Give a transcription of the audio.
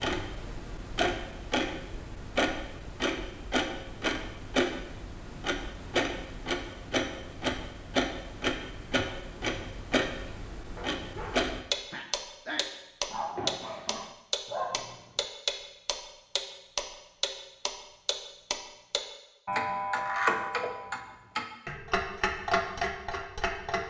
(no speech)